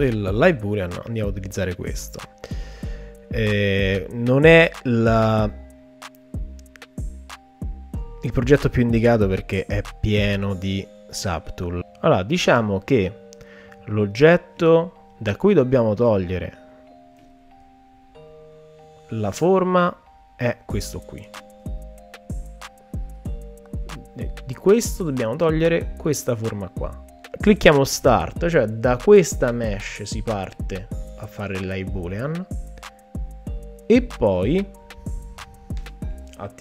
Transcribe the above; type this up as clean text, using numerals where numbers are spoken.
del Live Boolean andiamo a utilizzare questo. Non è il progetto più indicato perché è pieno di subtool. Allora, diciamo che l'oggetto da cui dobbiamo togliere la forma è questo qui. Di questo dobbiamo togliere questa forma qua. Clicchiamo Start, cioè da questa mesh si parte a fare il Live Boolean e poi